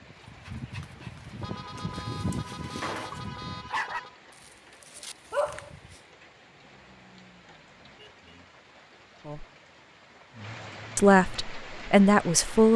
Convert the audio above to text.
Laughed, and that was full